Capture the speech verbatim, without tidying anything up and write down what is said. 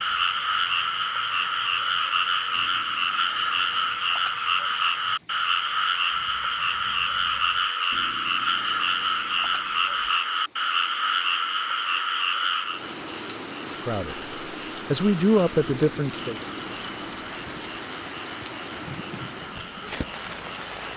Crowded. As we drew up at the different stations,